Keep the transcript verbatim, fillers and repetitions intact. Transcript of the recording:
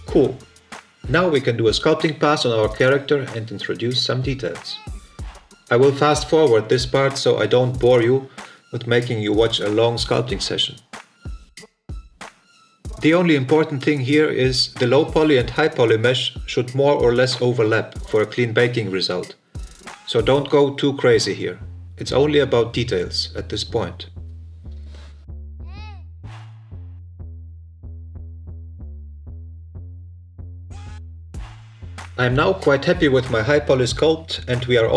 Cool! Now we can do a sculpting pass on our character and introduce some details. I will fast forward this part so I don't bore you with making you watch a long sculpting session. The only important thing here is the low poly and high poly mesh should more or less overlap for a clean baking result. So don't go too crazy here. It's only about details at this point. I am now quite happy with my high poly sculpt, and we are